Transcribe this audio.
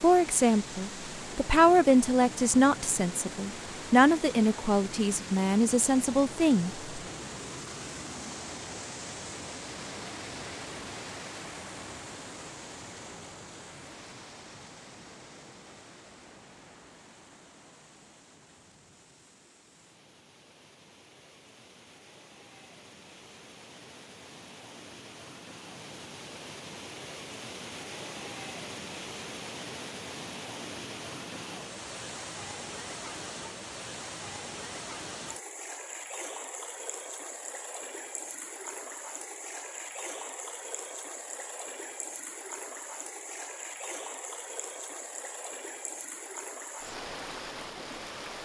For example, the power of intellect is not sensible. None of the inner qualities of man is a sensible thing.